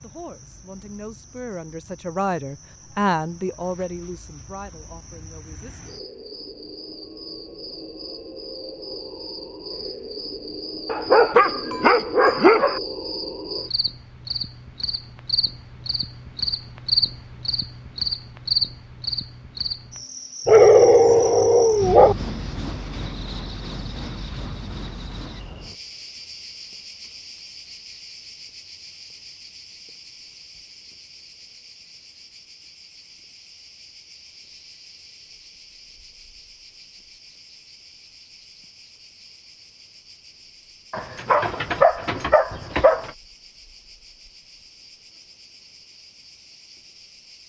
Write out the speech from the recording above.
The horse, wanting no spur under such a rider, and the already loosened bridle offering no resistance.